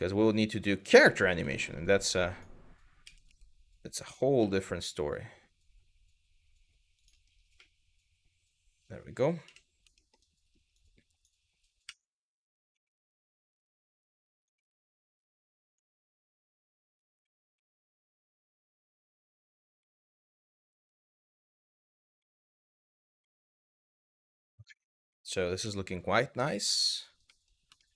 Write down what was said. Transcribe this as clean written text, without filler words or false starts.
because we'll need to do character animation, and that's a whole different story. There we go. So this is looking quite nice.